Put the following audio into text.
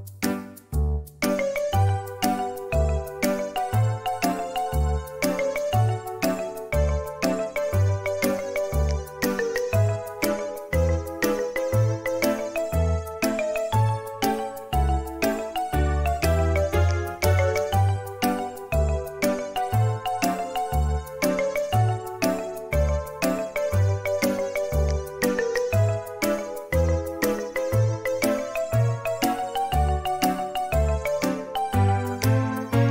(no speech)